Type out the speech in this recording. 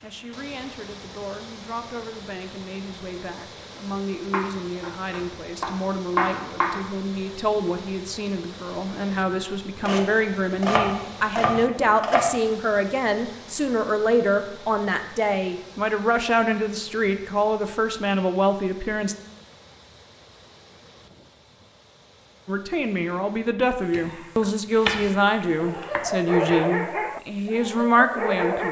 As she re-entered at the door, he dropped over the bank and made his way back, among the ooze and near the hiding place, to Mortimer Lightwood, to whom he told what he had seen of the girl, and how this was becoming very grim indeed. I had no doubt of seeing her again, sooner or later, on that day. Might have rushed out into the street, call her the first man of a wealthy appearance. Retain me, or I'll be the death of you. He feels as guilty as I do, said Eugene. He is remarkably uncomfortable.